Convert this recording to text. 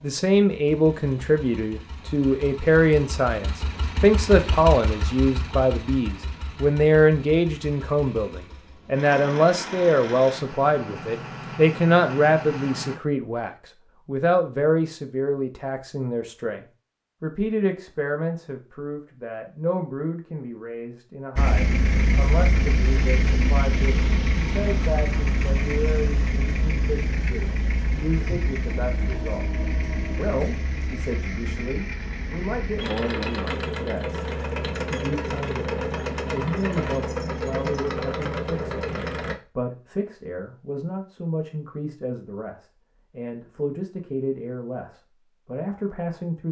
The same able contributor to apiarian science thinks that pollen is used by the bees when they are engaged in comb building, and that unless they are well supplied with it, they cannot rapidly secrete wax without very severely taxing their strength. Repeated experiments have proved that no brood can be raised in a hive unless the brood is supplied with synthetic acid February 1852. Usually with the best results. Well, he said judicially, we might get more than we might guess. But fixed air was not so much increased as the rest, and phlogisticated air less. But after passing through